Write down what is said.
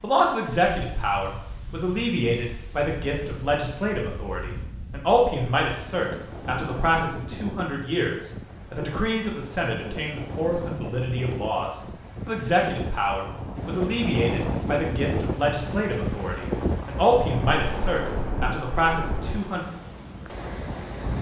The loss of executive power was alleviated by the gift of legislative authority, and Ulpian might assert, after the practice of 200 years, that the decrees of the Senate attained the force and validity of laws. The executive power was alleviated by the gift of legislative authority, and Ulpian might assert, after the practice of 200